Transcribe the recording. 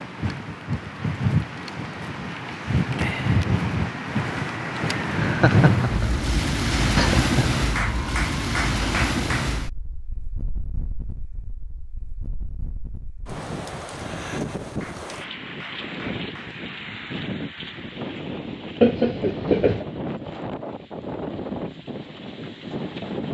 (no speech)